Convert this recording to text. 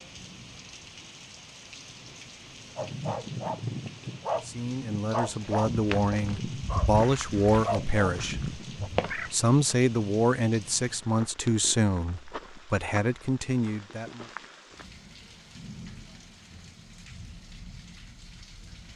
Seen in letters of blood the warning, abolish war or perish. Some say the war ended 6 months too soon, but had it continued, that